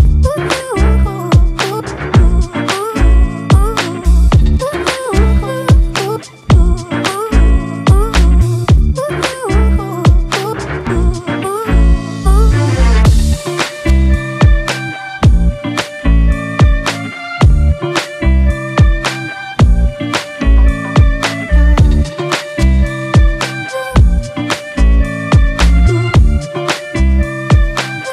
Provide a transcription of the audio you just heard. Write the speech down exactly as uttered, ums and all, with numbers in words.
(no speech)